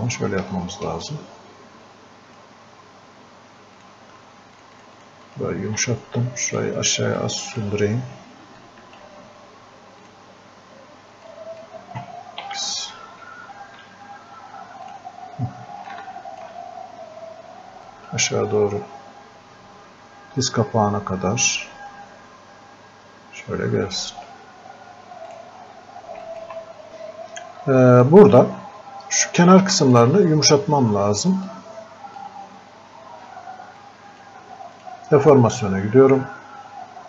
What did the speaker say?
şöyle yapmamız lazım. Burayı yumuşattım. Şurayı aşağıya az sündüreyim. Aşağı doğru diz kapağına kadar şöyle gelsin. Burada şu kenar kısımlarını yumuşatmam lazım. Deformasyona gidiyorum.